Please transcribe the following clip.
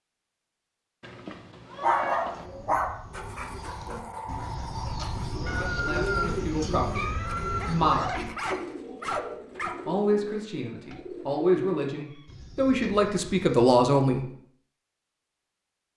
Motto. Always Christianity, always religion, though we should like to speak of the laws only.